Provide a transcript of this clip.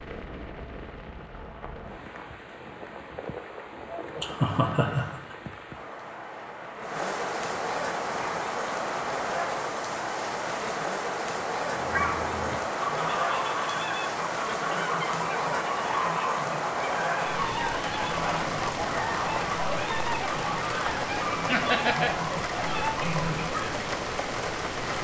(no speech)